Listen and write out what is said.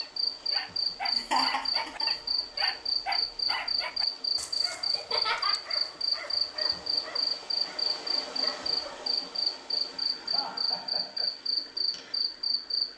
(no speech)